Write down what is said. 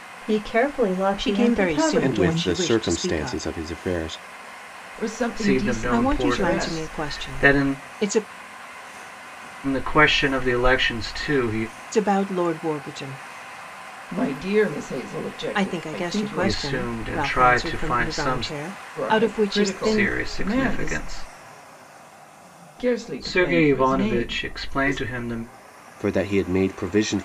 He carefully locked the empty cupboard. And with the circumstances of his affairs. Or something I want you to answer me a question. That in the question of the elections, too, It's about Lord Warburton. My dear Miss Hazel objected. I think I guessed your question. Assumed and tried to find some out of which is serious significance. Sergei Ivanovich explained to him for that he had made provision